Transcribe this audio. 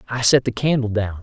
I set the candle down.